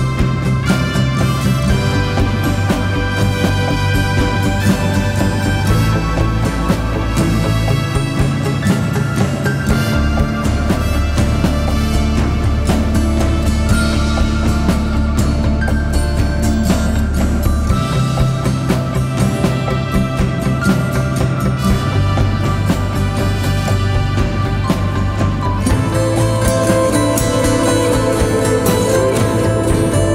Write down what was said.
(no speech)